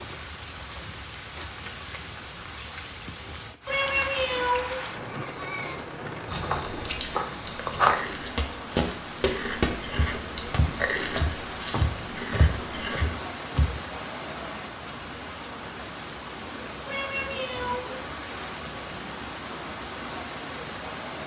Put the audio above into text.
(no speech)